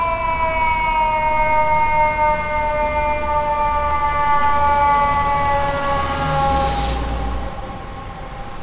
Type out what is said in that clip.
(no speech)